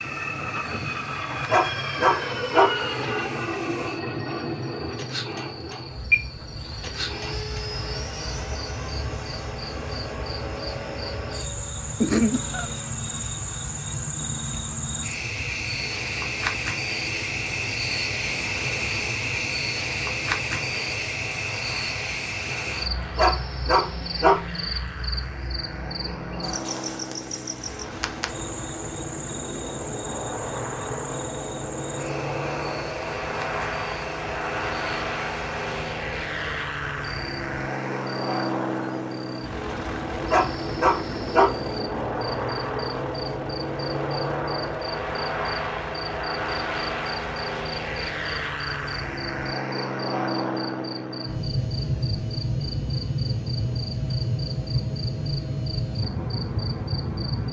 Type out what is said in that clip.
(no speech)